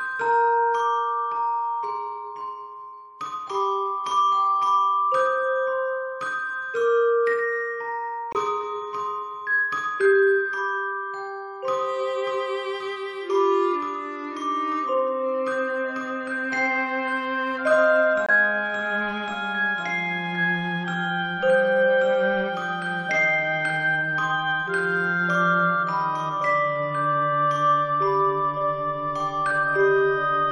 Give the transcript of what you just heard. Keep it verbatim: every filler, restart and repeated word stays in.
(no speech)